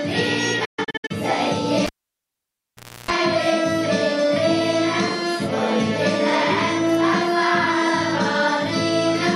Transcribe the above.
(no speech)